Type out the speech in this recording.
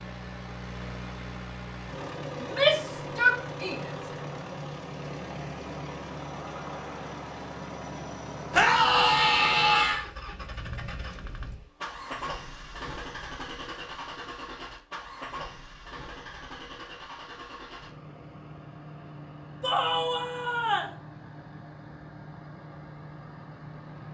Mr. Penis. Forward!